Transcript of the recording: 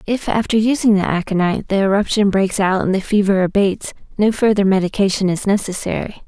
If after using the aconite the eruption breaks out and the fever abates, no further medication is necessary.